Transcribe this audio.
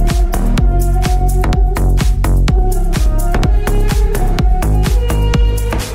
(no speech)